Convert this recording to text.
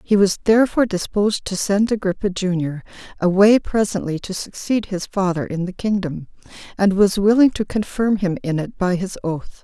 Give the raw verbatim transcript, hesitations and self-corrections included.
He was therefore disposed to send Agrippa Junior away presently to succeed his father in the kingdom, and was willing to confirm him in it by his oath.